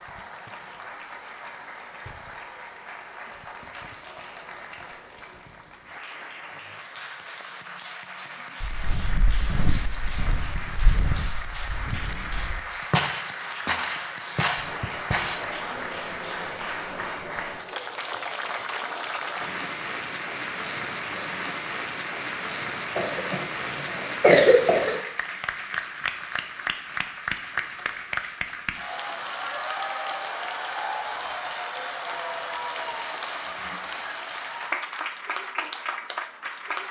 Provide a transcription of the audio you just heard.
(no speech)